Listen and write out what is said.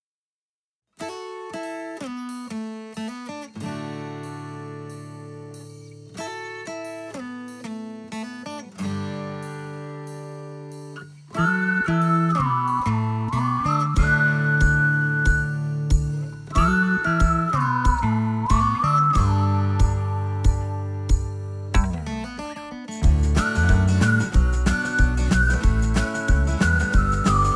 (no speech)